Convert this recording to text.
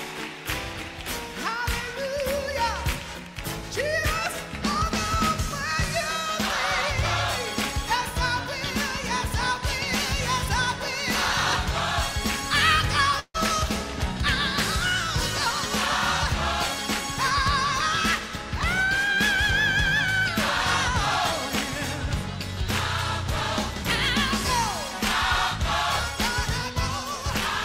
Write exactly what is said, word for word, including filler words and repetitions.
(no speech)